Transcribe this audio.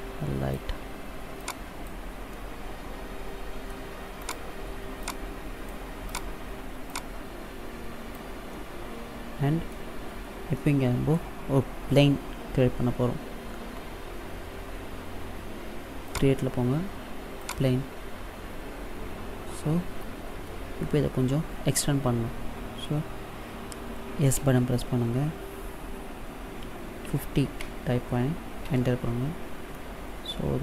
light. And இப்போ இங்கே நம்ம ஒரு பிளேன் கிரியேட் பண்ண போகிறோம். கிரியேட்டில் போங்க, பிளேன். ஸோ இப்போ இதை கொஞ்சம் எக்ஸ்டெண்ட் பண்ணணும். ஸோ எஸ் பட்டன் ப்ரெஸ் பண்ணுங்கள், 50 டைப் பண்ணி என்டர் பண்ணுங்கள். ஸோ